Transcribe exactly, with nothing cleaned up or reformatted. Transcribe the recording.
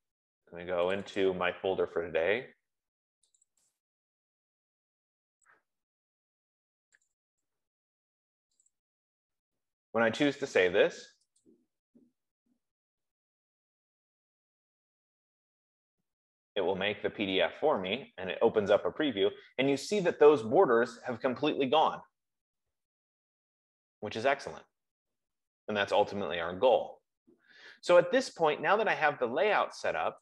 I'm going to go into my folder for today. When I choose to save this, it will make the P D F for me, and it opens up a preview, and you see that those borders have completely gone, which is excellent. And that's ultimately our goal. So at this point, now that I have the layout set up,